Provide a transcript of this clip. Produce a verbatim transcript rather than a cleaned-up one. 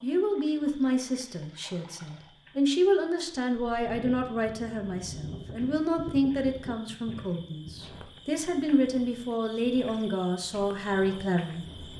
You will be with my sister, she had said, and she will understand why I do not write to her myself, and will not think that it comes from coldness. This had been written before Lady Ongar saw Harry Clavering.